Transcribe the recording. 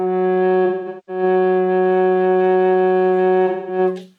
(no speech)